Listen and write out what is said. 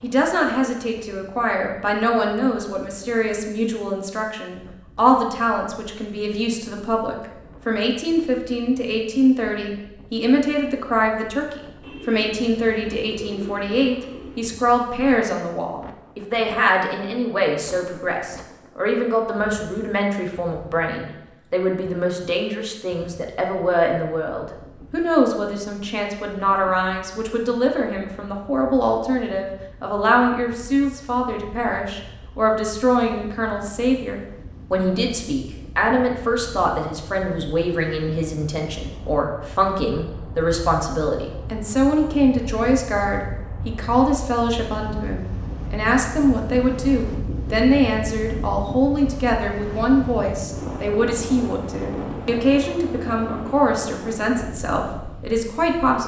He does not hesitate to acquire, by no one knows what mysterious mutual instruction, all the talents which can be of use to the public. From 1815 to 1830, he imitated the cry of the turkey. From 1830 to 1848, he scrawled pears on the wall. If they had in any way so progressed, or even got the most rudimentary form of brain, they would be the most dangerous things that ever were in the world. Who knows whether some chance would not arise which would deliver him from the horrible alternative of allowing Ursule's father to perish, or of destroying the Colonel's savior? When he did speak, Adam at first thought that his friend was wavering in his intention, or funking the responsibility. And so when he came to Joyous Gard, he called his fellowship unto him, and asked them what they would do. Then they answered, all wholly together with one voice, they would as he would do. The occasion to become a chorister presents itself. It is quite possible